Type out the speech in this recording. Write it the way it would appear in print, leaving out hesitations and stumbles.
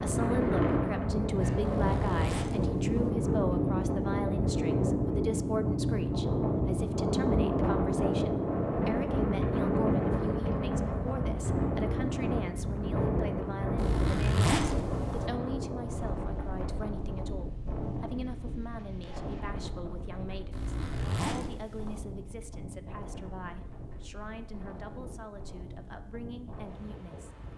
A sullen look crept into his big black eyes, and he drew his bow across the violin strings with a discordant screech, as if to terminate the conversation. Eric had met Neil Gordon a few evenings before this, at a country dance where Neil had played the violin for the man. But only to myself I cried for anything at all, having enough of man in me to be bashful with young maidens. All the ugliness of existence had passed her by, shrined in her double solitude of upbringing and muteness.